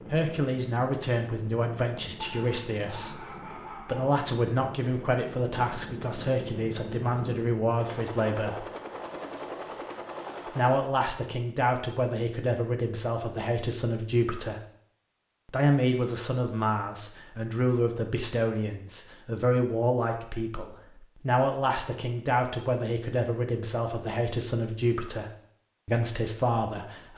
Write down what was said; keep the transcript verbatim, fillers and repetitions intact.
Hercules now returned with new adventures to Eurystheus, but the latter would not give him credit for the task because Hercules had demanded a reward for his labour. Now at last the king doubted whether he could ever rid himself of the hated son of Jupiter. Diomed was the son of Mars, and ruler of the Bistonians, a very warlike people. Now at last the king doubted whether he could ever rid himself of the hated son of Jupiter. Against his father,